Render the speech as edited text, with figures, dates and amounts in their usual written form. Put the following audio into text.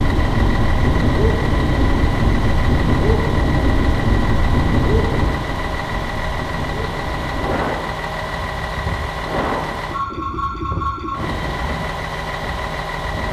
(no speech)